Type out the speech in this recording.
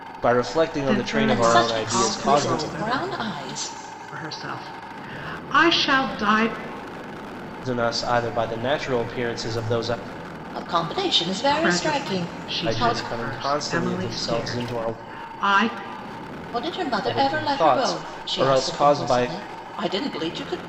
by reflecting on the train of our own ideas cognitively. Brown eyes for herself. I shall die in us either by the natural appearances of those. A combination is very striking. Ideas coming constantly of themselves into our. What did her mother ever let her go? She or else caused by. I didn't believe you could.